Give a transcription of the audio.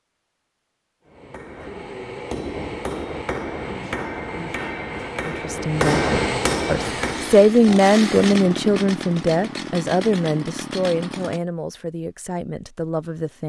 Saving men, women, and children from death as other men destroy and kill animals for the excitement, the love of the thing.